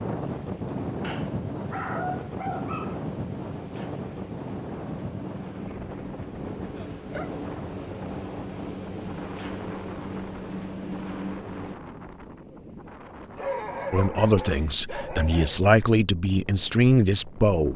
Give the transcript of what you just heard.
Among other things, then he is likely to be installing this bow